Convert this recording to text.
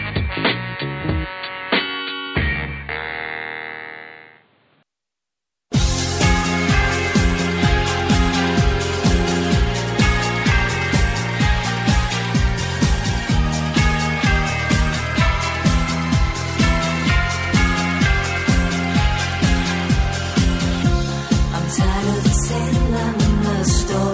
(no speech)